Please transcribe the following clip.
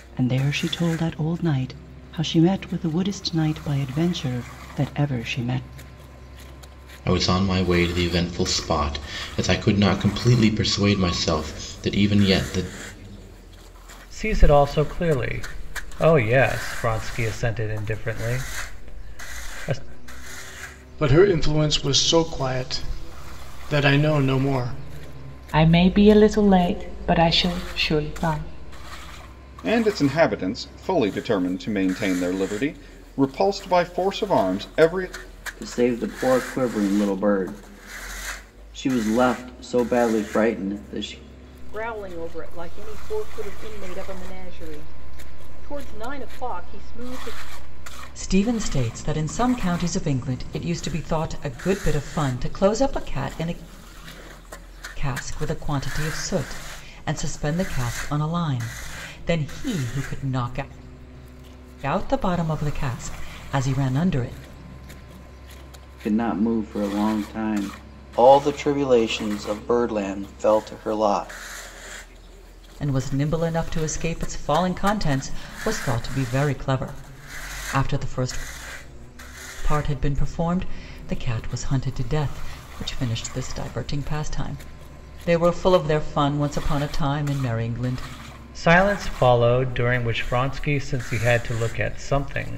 And there she told that old knight how she met with the woodest knight by adventure that ever she met. I was on my way to the eventful spot, as I could not completely persuade myself that even yet the... Sees it all so clearly. Oh yes, Vronsky assented indifferently. But her influence was so quiet that I know no more. I may be a little late, but I shall surely come. And its inhabitants, fully determined to maintain their liberty, repulsed by force of arms every... to save the poor quivering little bird. She was left so badly frightened that she... growling over it like any four-footed inmate of a menagerie. Towards 9 o'clock he smoothed it. Stephen states that in some counties of England it used to be thought a good bit of fun to close up a cat in a cask with a quantity of soot, and suspend the cask on a line. Then he who could knock out the bottom of the cask as he ran under it could not move for a long time. All the tribulations of Birdland fell to her lot, and was nimble enough to escape its falling contents, was thought to be very clever. After the first part had been performed, the cat was hunted to death, which finished this diverting pastime. They were full of their fun once upon a time in merry England. Silence followed, during which Vronsky, since he had to look at something,